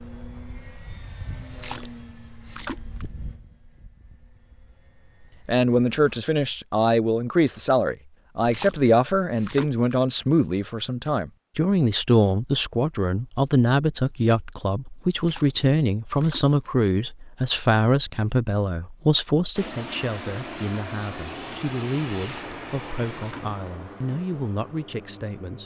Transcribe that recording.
And when the church is finished, I will increase the salary. I accepted the offer, and things went on smoothly for some time. During the storm, the squadron of the Nabartuck Yacht Club, which was returning from a summer cruise as far as Campobello, was forced to take shelter in the harbour to the leeward of Pocock Island. No, you will not reject statements